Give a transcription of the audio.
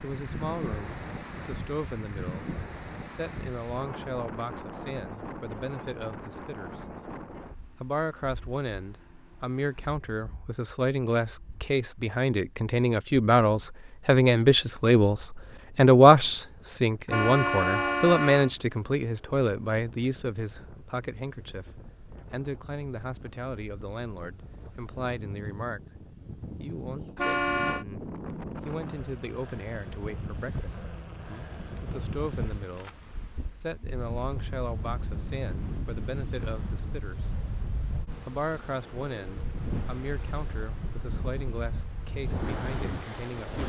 It was a small room, with a stove in the middle, set in a long shallow box of sand for the benefit of the spitters. A bar across one end, a mere counter with a sliding glass case behind it containing a few bottles having ambitious labels, and a wash sink in one corner. Philip managed to complete his toilet by the use of his pocket handkerchief, and declining the hospitality of the landlord, implied in the remark, "You won't get none," he went into the open air to wait for breakfast, with a stove in the middle, set in a long shallow box of sand for the benefit of the spitters. A bar across one end, a mere counter with a sliding glass case behind it containing a few